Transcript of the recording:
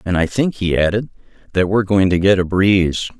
And I think he added that we're going to get a breeze.